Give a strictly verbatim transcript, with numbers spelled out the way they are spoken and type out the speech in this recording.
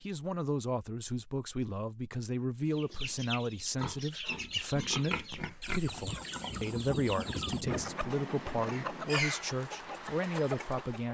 He is one of those authors whose books we love because they reveal a personality sensitive, affectionate, pitiful, fate of every artist who takes his political party or his church or any other propaganda